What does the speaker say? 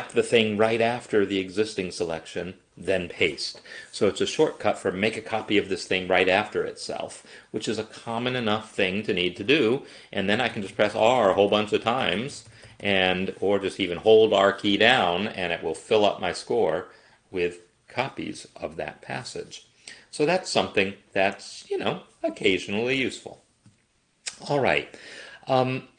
the thing right after the existing selection, then paste. So it's a shortcut for make a copy of this thing right after itself, which is a common enough thing to need to do, and then I can just press R a whole bunch of times, or just even hold R key down, and it will fill up my score with copies of that passage. So that's something that's, occasionally useful. All right.